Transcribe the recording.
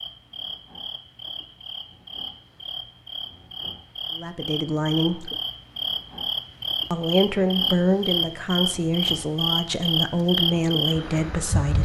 Dilapidated lining. A lantern burned in the concierge's lodge, and the old man lay dead beside it.